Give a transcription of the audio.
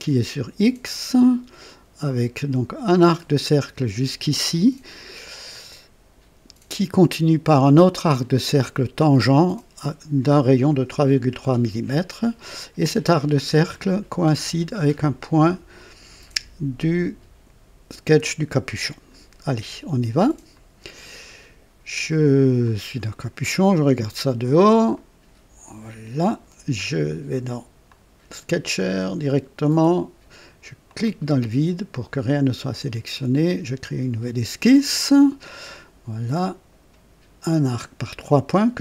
qui est sur X, avec donc un arc de cercle jusqu'ici, qui continue par un autre arc de cercle tangent d'un rayon de 3,3 mm, et cet arc de cercle coïncide avec un point du sketch du capuchon. Allez, on y va. Je suis dans le capuchon, je regarde ça de haut. Voilà, je vais dans Sketcher directement, je clique dans le vide pour que rien ne soit sélectionné, je crée une nouvelle esquisse. Voilà, un arc par 3 points.